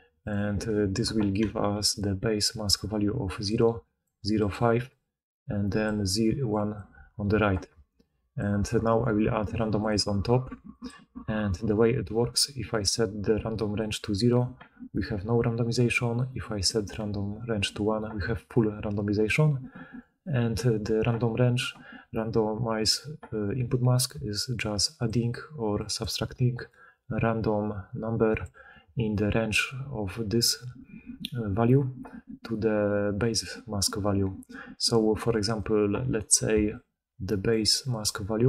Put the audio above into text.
and this will give us the base mask value of 0, 0, 5, and then 0, 1 on the right. And now I will add randomize on top, and the way it works, if I set the random range to 0, we have no randomization. If I set random range to 1, we have full randomization, and the random range randomize input mask is just adding or subtracting a random number in the range of this value to the base mask value. So for example, let's say the base mask value